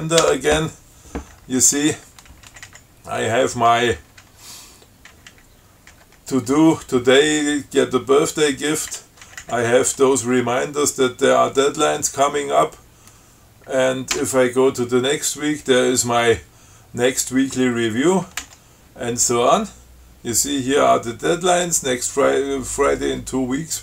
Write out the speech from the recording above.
again, you see, I have my to-do today, get a birthday gift. I have those reminders that there are deadlines coming up, and if I go to the next week, there is my next weekly review, and so on. You see, here are the deadlines. Next Friday in 2 weeks